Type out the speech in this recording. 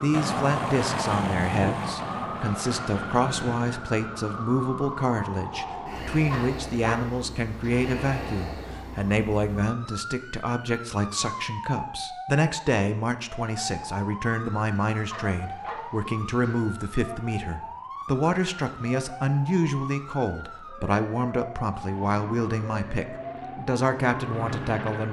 These flat discs on their heads consist of crosswise plates of movable cartilage, between which the animals can create a vacuum, enabling them to stick to objects like suction cups. The next day, March 26, I returned to my miner's trade, working to remove the 5th meter. The water struck me as unusually cold, but I warmed up promptly while wielding my pick. "Does our captain want to tackle them